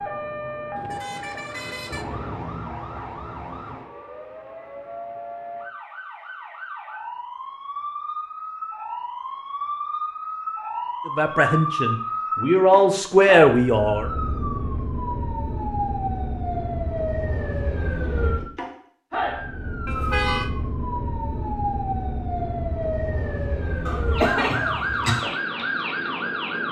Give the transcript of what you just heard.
Of apprehension. We're all square, we are.